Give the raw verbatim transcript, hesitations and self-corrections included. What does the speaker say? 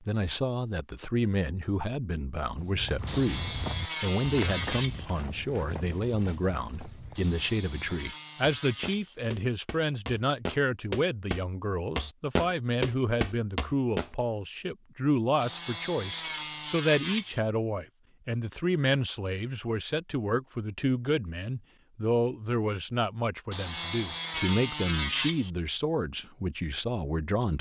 Then I saw that the three men who had been bound were set free. And when they had come on shore, they lay on the ground in the shade of a tree. As the chief and his friends did not care to wed the young girls, the five men who had been the crew of Paul's ship drew lots for choice, so that each had a wife. And the three men slaves were set to work for the two good men, though there was not much for them to do, to make them sheathe their swords, which you saw were drawn